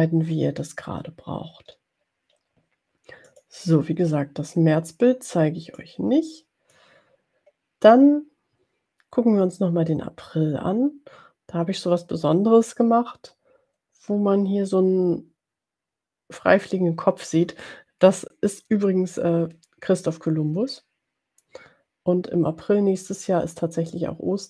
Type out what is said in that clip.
wie ihr das gerade braucht. So, wie gesagt, das Märzbild zeige ich euch nicht. Dann gucken wir uns nochmal den April an. Da habe ich so was Besonderes gemacht, wo man hier so einen freifliegenden Kopf sieht. Das ist übrigens Christoph Kolumbus. Und im April nächstes Jahr ist tatsächlich auch Ostern.